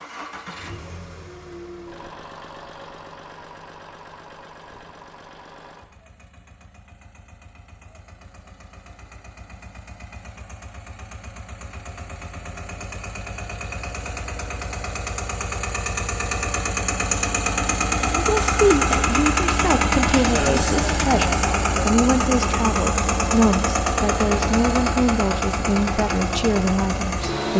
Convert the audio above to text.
When he went to his travels, once, that there is no one who indulges things that are cheer than others.